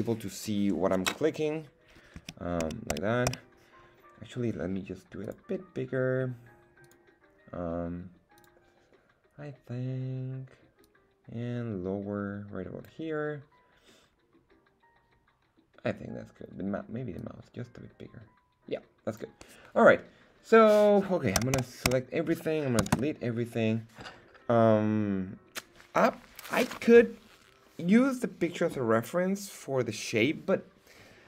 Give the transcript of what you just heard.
able to see what I'm clicking, like that. Actually, let me just do it a bit bigger. I think, and lower right about here. I think that's good. Maybe the mouse just a bit bigger. Yeah, that's good. All right. So, okay, I'm gonna select everything. I'm gonna delete everything. I could use the picture as a reference for the shape, but